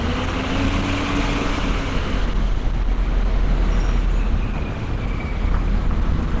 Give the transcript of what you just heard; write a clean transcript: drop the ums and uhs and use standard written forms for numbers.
(no speech)